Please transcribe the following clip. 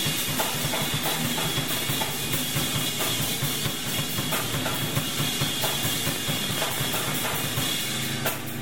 (no speech)